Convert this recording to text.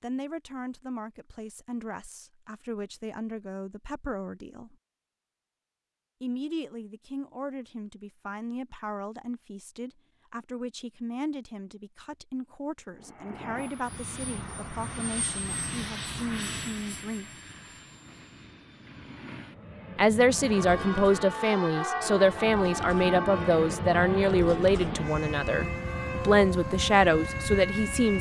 Then they return to the marketplace and dress, after which they undergo the pepper ordeal. Immediately the king ordered him to be finely apparelled and feasted, after which he commanded him to be cut in quarters and carried about the city with the proclamation that he had seen the king drink. As their cities are composed of families, so their families are made up of those that are nearly related to one another, blends with the shadows so that he seems